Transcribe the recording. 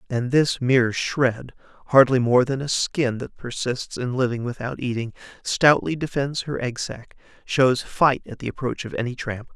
and this mere shred, hardly more than a skin that persists in living without eating, stoutly defends her egg sac, shows fight at the approach of any tramp.